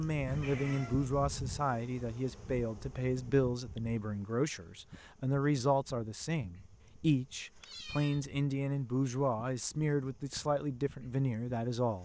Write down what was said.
man living in bourgeois society that he has failed to pay his bills at the neighboring grocers, and the results are the same. Each, Plains Indian and bourgeois, is smeared with the slightly different veneer, that is all.